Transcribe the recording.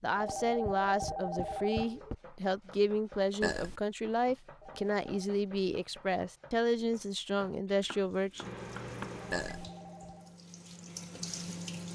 The offsetting loss of the free, health-giving pleasures of country life cannot easily be expressed. Intelligence and strong industrial virtue.